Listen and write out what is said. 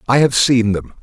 I have seen them.